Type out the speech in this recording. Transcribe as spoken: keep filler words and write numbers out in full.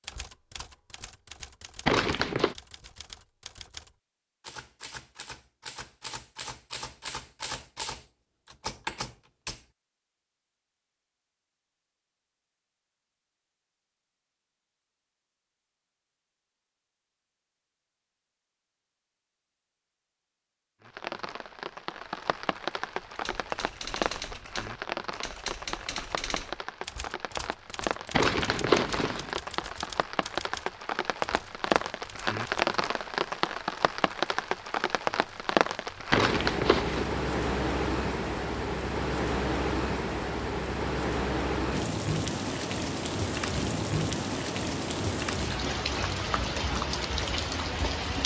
(no speech)